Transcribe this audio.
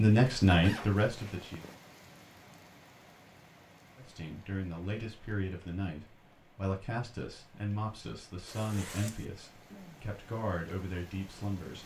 The next night, the rest of the chiefs resting during the latest period of the night, while Acastus and Mopsus, the son of Amphius, kept guard over their deep slumbers.